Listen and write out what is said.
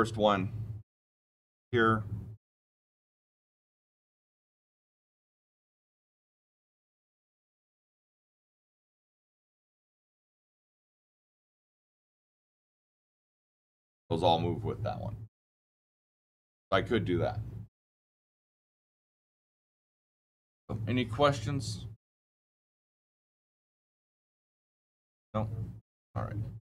first one here. Those all move with that one. I could do that. Any questions? No? All right.